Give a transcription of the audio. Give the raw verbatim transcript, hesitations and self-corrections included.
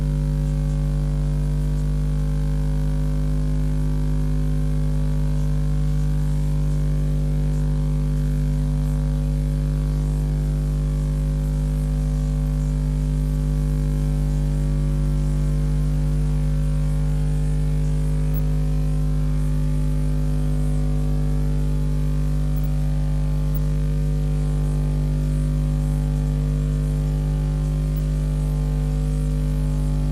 (no speech)